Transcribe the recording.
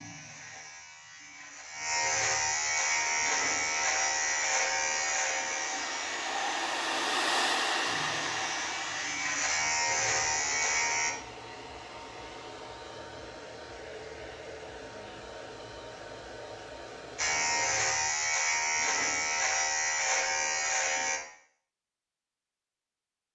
(no speech)